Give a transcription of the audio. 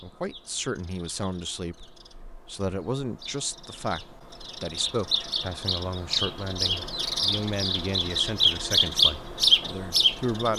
I'm quite certain he was sound asleep, so that it wasn't just the fact that he spoke. Passing along a short landing, the young man began the ascent of the second flight. We were about